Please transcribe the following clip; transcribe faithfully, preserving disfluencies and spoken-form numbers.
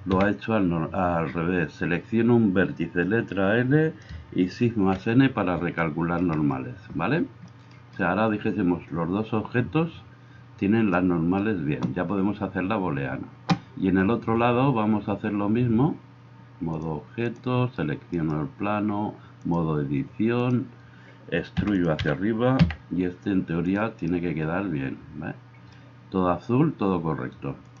lo ha hecho al, al revés. Selecciono un vértice letra L y Shift más N para recalcular normales, ¿vale? O sea, ahora dijésemos los dos objetos tienen las normales bien, ya podemos hacer la booleana. Y en el otro lado vamos a hacer lo mismo, modo objeto, selecciono el plano, modo edición, extruyo hacia arriba y este en teoría tiene que quedar bien, ¿vale? Todo azul, todo correcto.